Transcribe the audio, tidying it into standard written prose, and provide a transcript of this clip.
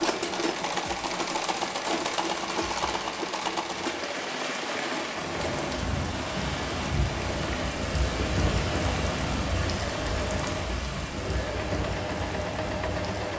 (no speech)